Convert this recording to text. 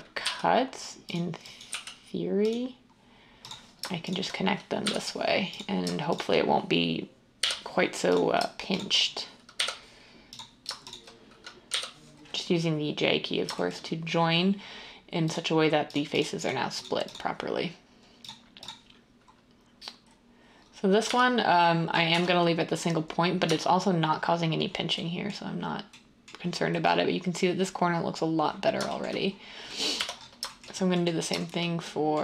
cuts, in theory, I can just connect them this way, and hopefully it won't be quite so pinched. Just using the J key, of course, to join in such a way that the faces are now split properly. So this one, I am going to leave at the single point, but it's also not causing any pinching here, so I'm not concerned about it. But you can see that this corner looks a lot better already. So I'm going to do the same thing for